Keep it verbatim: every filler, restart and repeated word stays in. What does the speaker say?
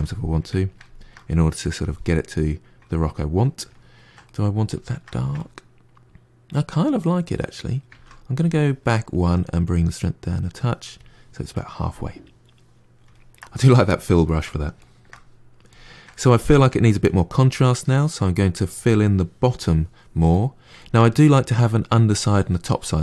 if I want to, in order to sort of get it to the rock I want. Do I want it that dark? I kind of like it actually. I'm going to go back one and bring the strength down a touch, so it's about halfway. I do like that fill brush for that. So I feel like it needs a bit more contrast now, so I'm going to fill in the bottom more. Now I do like to have an underside and a top side.